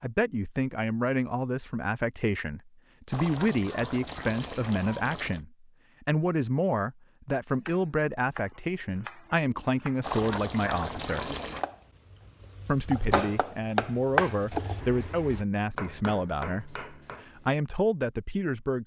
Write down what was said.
I bet you think I am writing all this from affectation, to be witty at the expense of men of action. And what is more, that from ill-bred affectation I am clanking a sword like my officer. From stupidity, and, moreover, there is always a nasty smell about her. I am told that the Petersburg